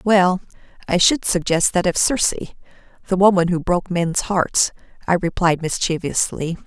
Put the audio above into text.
"Well, I should suggest that of Circe, the woman who broke men's hearts," I replied mischievously.